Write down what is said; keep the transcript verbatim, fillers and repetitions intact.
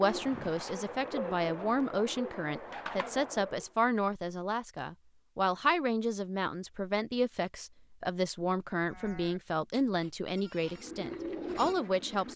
western coast is affected by a warm ocean current that sets up as far north as Alaska, while high ranges of mountains prevent the effects of this warm current from being felt inland to any great extent, all of which helps